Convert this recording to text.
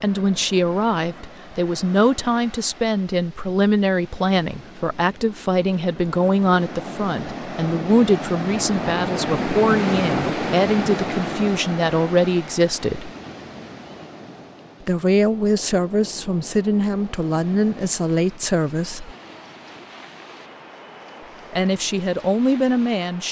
And when she arrived, there was no time to spend in preliminary planning, for active fighting had been going on at the front, and the wounded from recent battles were pouring in, adding to the confusion that already existed. The railway service from Sydenham to London is a late service. And if she had only been a man,